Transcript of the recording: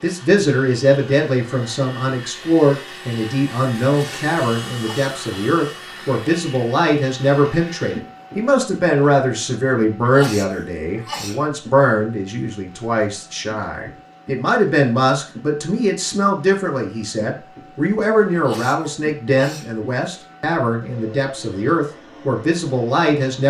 This visitor is evidently from some unexplored and indeed unknown cavern in the depths of the earth where visible light has never penetrated. He must have been rather severely burned the other day, and once burned is usually twice shy. It might have been musk, but to me it smelled differently, he said. Were you ever near a rattlesnake den in the west? Cavern in the depths of the earth where visible light has never